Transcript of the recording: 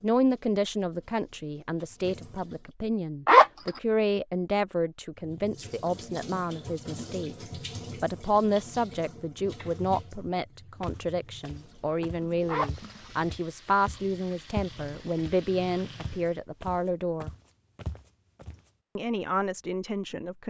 Knowing the condition of the country and the state of public opinion, the curé endeavoured to convince the obstinate man of his mistake, but upon this subject the duke would not permit contradiction or even raillery, and he was fast losing his temper when Bibiaine appeared at the parlour door. Any honest intention of